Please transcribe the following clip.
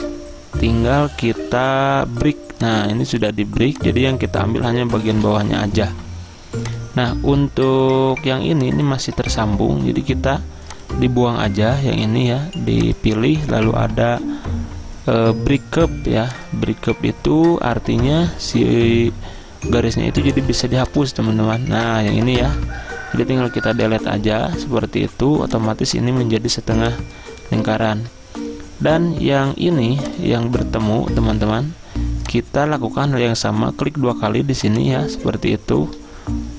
tinggal kita break. Nah, ini sudah di break, jadi yang kita ambil hanya bagian bawahnya aja. Nah, untuk yang ini masih tersambung, jadi kita dibuang aja yang ini ya, dipilih. Lalu ada breakup ya. Breakup itu artinya si garisnya itu jadi bisa dihapus teman-teman. Nah, yang ini ya, jadi tinggal kita delete aja seperti itu, otomatis ini menjadi setengah lingkaran. Dan yang ini yang bertemu teman-teman, kita lakukan hal yang sama, klik 2 kali di sini ya, seperti itu.